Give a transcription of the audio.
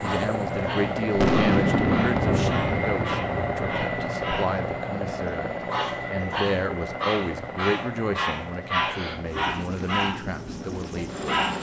and the animals did a great deal of damage to herds of sheep and goats, which were kept to supply the commissariat. And there was always great rejoicing when a capture was made in one of the many traps that were laid for it.